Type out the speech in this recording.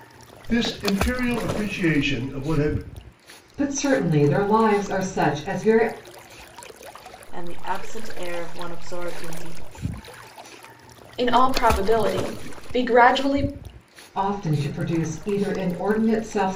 This imperial appreciation of what had... But certainly their lives are such as very... And the absent air of one absorbed in deep. In all probability, be gradually... Often to produce either inordinate self